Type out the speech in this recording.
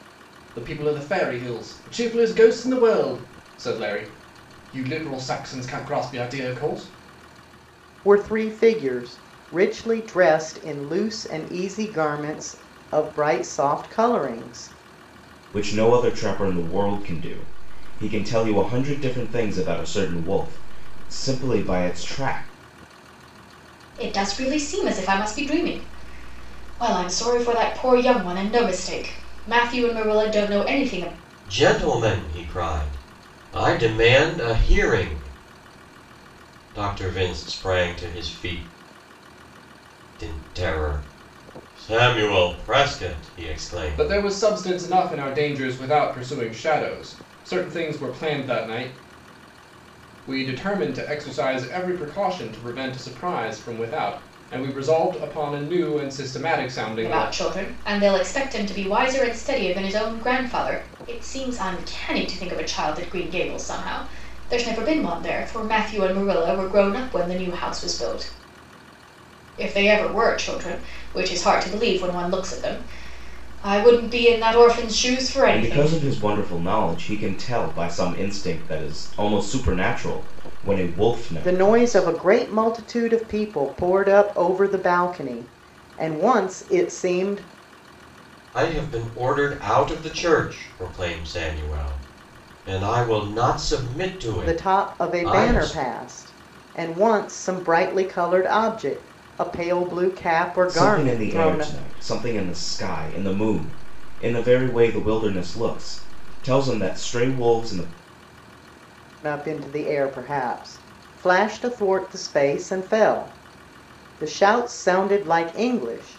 The people of the Fairy Hills, the cheerfulest ghosts in the world, said Larry. You literal Saxons can't grasp the idea, of course. Were 3 figures, richly dressed in loose and easy garments of bright soft colorings, which no other trapper in the world can do. He can tell you 100 different things about a certain wolf, simply by its track. It does really seem as if I must be dreaming. Well, I'm sorry for that poor young one, and no mistake. Matthew and Marilla don't know anything of— Gentlemen, he cried, I demand a hearing. Dr. Vince sprang to his feet in terror. Samuel Prescott, he exclaimed. But there was substance enough in our dangers without pursuing shadows. Certain things were planned that night. We determined to exercise every precaution to prevent a surprise from without, and we resolved upon a new and systematic sounding about children, and they'll expect him to be wiser and steadier than his own grandfather. It seems uncanny to think of a child at Green Gables somehow. There's never been one there, for Matthew and Marilla were grown up when the new house was built. If they ever were children, which is hard to believe when one looks at them, I wouldn't be in that orphan's shoes for anything. And because of his wonderful knowledge, he can tell by some instinct that is almost supernatural when a wolf knows. The noise of a great multitude of people poured up over the balcony, and once it seemed— I have been ordered out of the church, proclaimed Samuel, and I will not submit to it. The top of a banner passed, and once some brightly colored object, a pale blue cap or garment, something in the air tonight, something in the sky, in the moon, in the very way the wilderness looks, tells them that stray wolves in the— up into the air perhaps, flashed athwart the space and fell. The shouts sounded like English,